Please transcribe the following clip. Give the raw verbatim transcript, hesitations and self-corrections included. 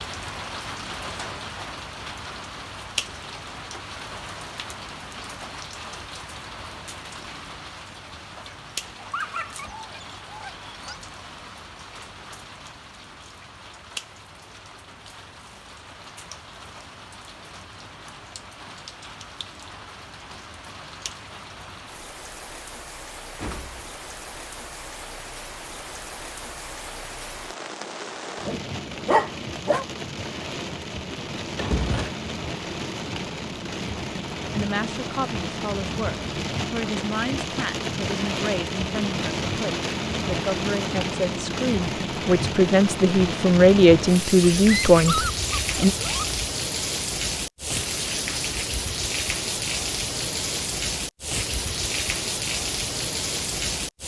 The master copied his scholar's work, for it is mind's hand that is engraved in Fender's plate. The covering acts as a screen, which prevents the heat from radiating to the viewpoint.